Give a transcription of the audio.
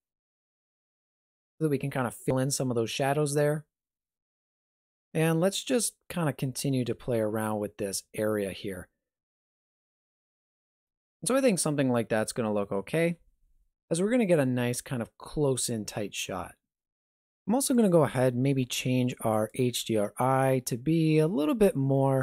so that we can kind of fill in some of those shadows there. And let's just kind of continue to play around with this area here. So I think something like that's going to look okay, as we're going to get a nice kind of close-in tight shot. I'm also going to go ahead and maybe change our HDRI to be a little bit more